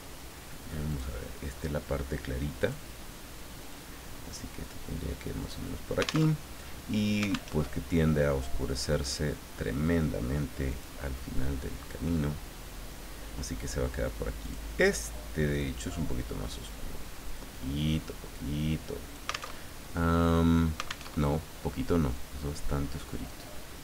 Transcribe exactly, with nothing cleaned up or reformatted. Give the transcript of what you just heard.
Vamos a ver, esta es la parte clarita, así que esto tendría que ir más o menos por aquí, y pues que tiende a oscurecerse tremendamente al final del camino, así que se va a quedar por aquí. Este de hecho es un poquito más oscuro, poquito, poquito, um, no, poquito no, es bastante oscurito.